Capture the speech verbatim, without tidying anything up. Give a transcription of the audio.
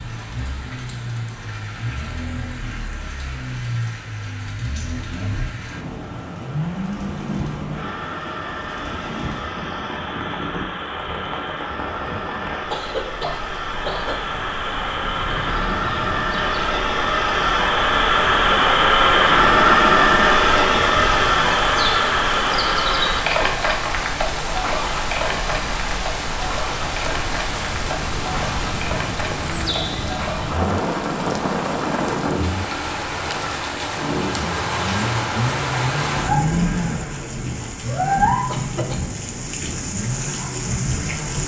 (no speech)